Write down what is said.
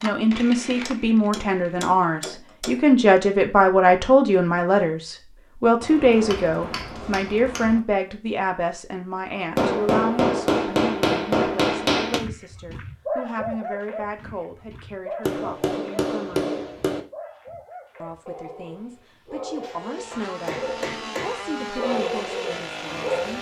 No intimacy could be more tender than ours. You can judge of it by what I told you in my letters. Well, 2 days ago, my dear friend begged the abbess and my aunt to allow me to sleep in the place of a lay sister, who, having a very bad cold, had carried her cloth to the infirmary. Off with her things, but you are snowed up. I'll see to put on the horse for this.